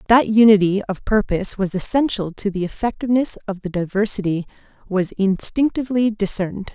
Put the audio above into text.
That unity of purpose was essential to the effectiveness of the diversity was instinctively discerned.